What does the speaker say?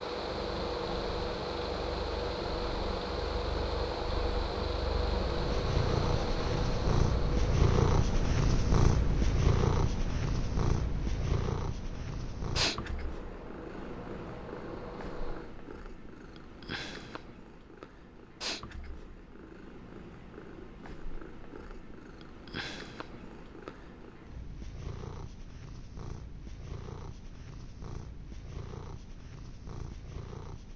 (no speech)